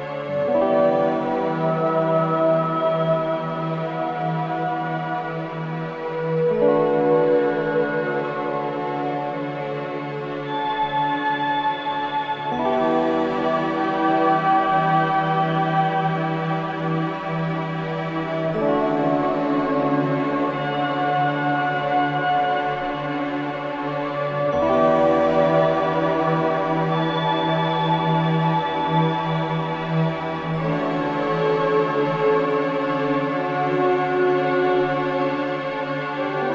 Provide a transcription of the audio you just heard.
(no speech)